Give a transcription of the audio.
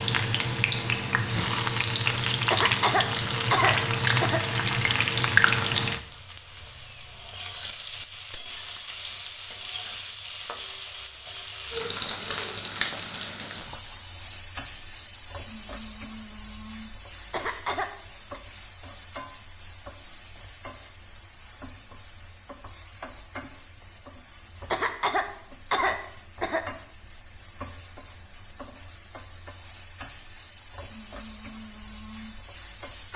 (no speech)